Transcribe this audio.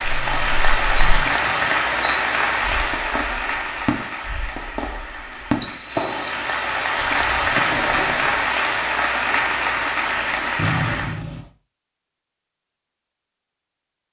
(no speech)